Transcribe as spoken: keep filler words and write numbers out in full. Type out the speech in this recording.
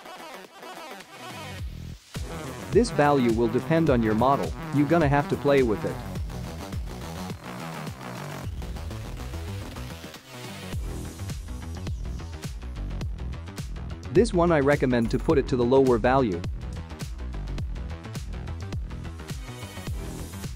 This value will depend on your model, you gonna have to play with it. This one I recommend to put it to the lower value.